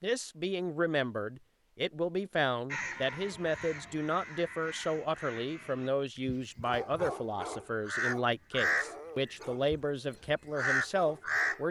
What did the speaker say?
This being remembered, it will be found that his methods do not differ so utterly from those used by other philosophers in like case, which the labors of Kepler himself were